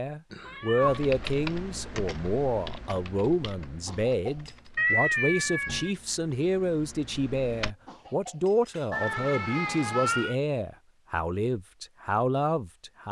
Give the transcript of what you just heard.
Were they a king's, or more a Roman's bed? What race of chiefs and heroes did she bear? What daughter of her beauties was the heir? How lived, how loved,